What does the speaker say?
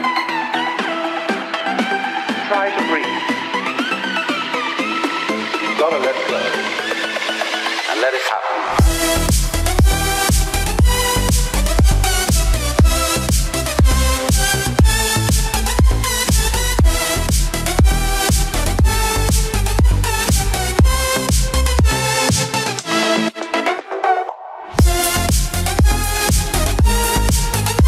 Try to breathe. You've got to let go and let it happen.